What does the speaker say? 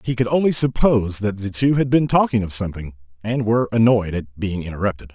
He could only suppose that the two had been talking of something and were annoyed at being interrupted.